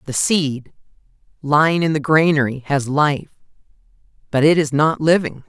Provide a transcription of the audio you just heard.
The seed lying in the granary has life, but it is not living.